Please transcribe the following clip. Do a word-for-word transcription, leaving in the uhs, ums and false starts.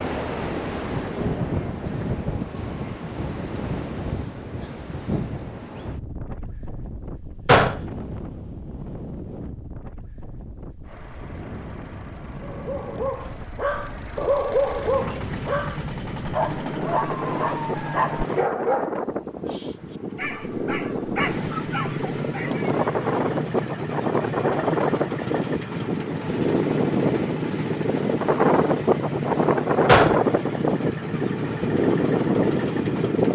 (no speech)